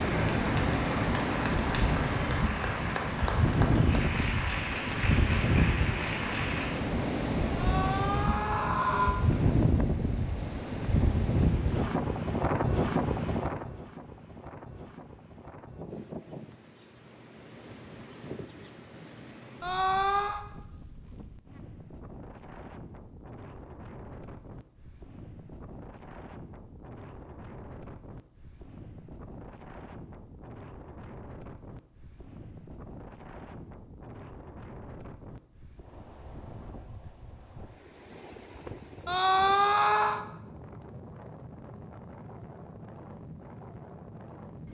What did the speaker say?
(no speech)